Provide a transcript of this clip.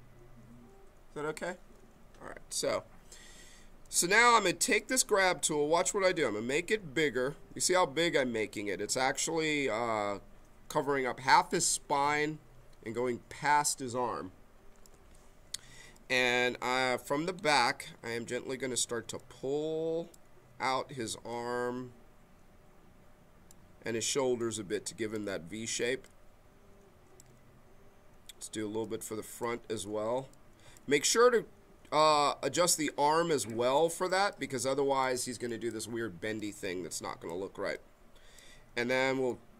Is that okay? All right, so now I'm going to take this grab tool. Watch what I do. I'm going to make it bigger. You see how big I'm making it? It's actually covering up half his spine and going past his arm. And from the back, I am gently going to start to pull out his arm and his shoulders a bit to give him that V shape. Let's do a little bit for the front as well. Make sure to adjust the arm as well for that, because otherwise he's going to do this weird bendy thing that's not going to look right. And then we'll